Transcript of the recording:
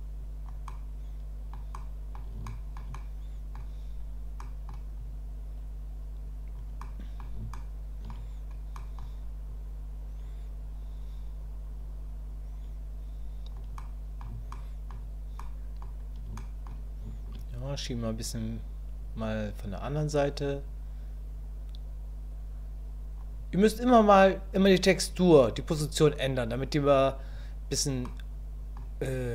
Ja, schieben wir ein bisschen mal von der anderen Seite. Ihr müsst immer die Textur, die Position ändern, damit ihr mal ein bisschen